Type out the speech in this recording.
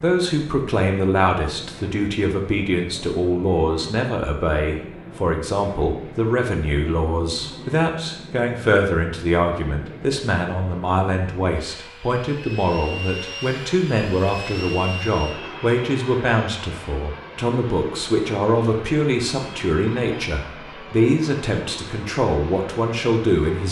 Those who proclaim the loudest the duty of obedience to all laws never obey, for example, the revenue laws. Without going further into the argument, this man on the Mile End Waste pointed the moral that when two men were after the one job, wages were bound to fall on the books which are of a purely sumptuary nature. These attempt to control what one shall do in his